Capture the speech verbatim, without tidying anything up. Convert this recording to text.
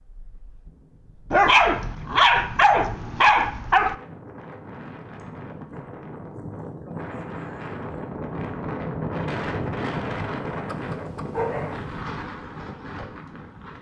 (no speech)